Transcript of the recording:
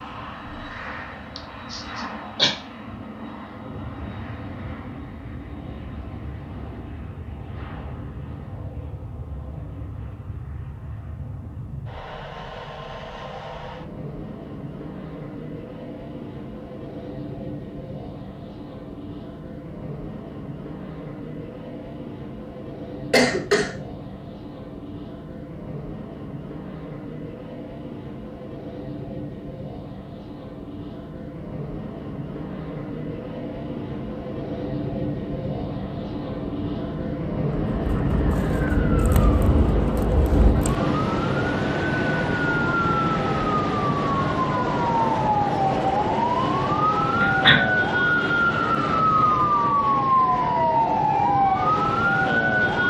(no speech)